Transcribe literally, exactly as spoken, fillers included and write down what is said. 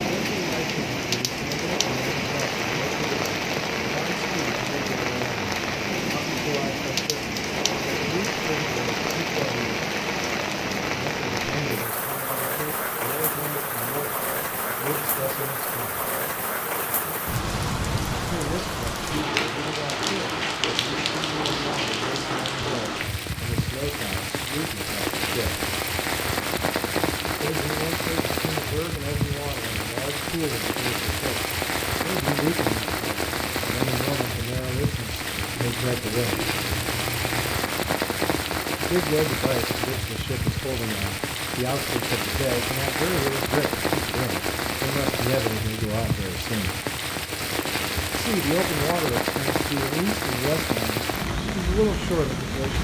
Big red device which the ship is holding on the outskirts of the bay can have very little grip to keep wind, and must inevitably go out very soon. See, the open water extends to at least the west end, which is a little short of the glacier.